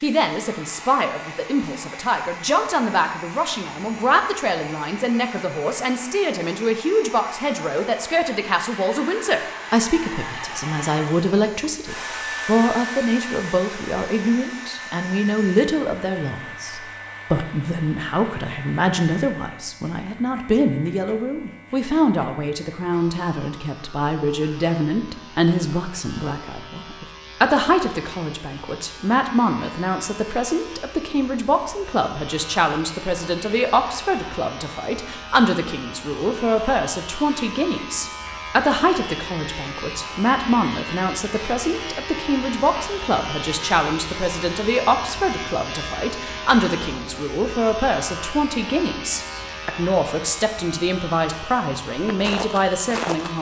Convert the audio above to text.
He then, as if inspired with the impulse of a tiger, jumped on the back of the rushing animal, grabbed the trailing lines and neck of the horse, and steered him into a huge box hedgerow that skirted the castle walls of Windsor. I speak of hypnotism as I would of electricity, for of the nature of both we are ignorant, and we know little of their laws. But then how could I have imagined otherwise, when I had not been in the Yellow Room? We found our way to the Crown Tavern kept by Richard Devenant and his buxom black-eyed wife. At the height of the college banquet, Matt Monmouth announced that the president of the Cambridge Boxing Club had just challenged the president of the Oxford Club to fight, under the King's rule, for a purse of 20 guineas. At the height of the college banquet, Matt Monmouth announced that the president of the Cambridge Boxing Club had just challenged the president of the Oxford Club to fight, under the King's rule, for a purse of 20 guineas. Norfolk stepped into the improvised prize ring made by the circling